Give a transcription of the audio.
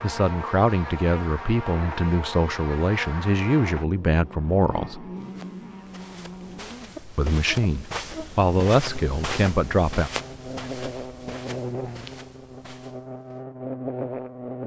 The sudden crowding together of people into new social relations is usually bad for morals. With a machine, while the less skilled can but drop out.